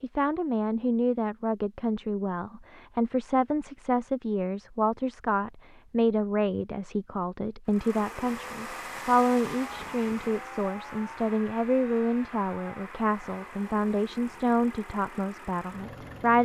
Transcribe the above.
He found a man who knew that rugged country well, and for 7 successive years Walter Scott made a raid, as he called it, into that country, following each stream to its source and studying every ruined tower or castle from foundation stone to topmost battlement.